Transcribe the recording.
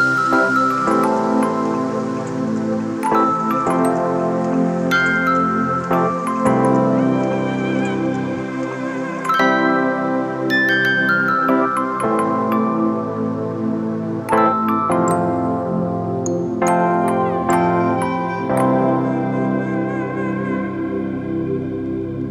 (no speech)